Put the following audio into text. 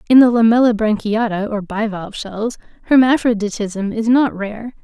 In the Lamella branchiata, or bivalve shells, hermaphroditism is not rare.